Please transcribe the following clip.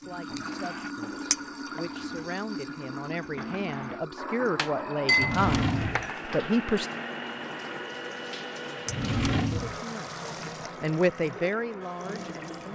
like substance which surrounded him on every hand obscured what lay behind, but he perceived and with a very large